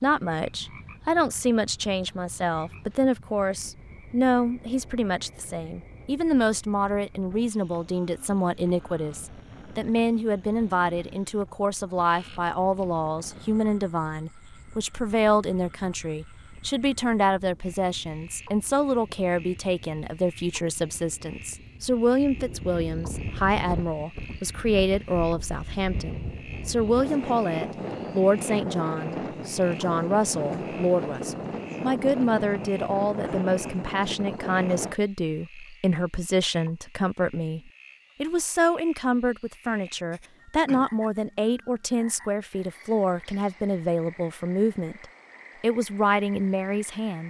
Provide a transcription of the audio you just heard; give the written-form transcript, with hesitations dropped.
Not much. I don't see much change myself, but then of course, no, he's pretty much the same. Even the most moderate and reasonable deemed it somewhat iniquitous that men who had been invited into a course of life by all the laws, human and divine, which prevailed in their country, should be turned out of their possessions, and so little care be taken of their future subsistence. Sir William Fitzwilliams, High Admiral, was created Earl of Southampton. Sir William Paulet, Lord St. John, Sir John Russell, Lord Russell. My good mother did all that the most compassionate kindness could do, in her position, to comfort me. It was so encumbered with furniture that not more than 8 or 10 square feet of floor can have been available for movement. It was writing in Mary's hand,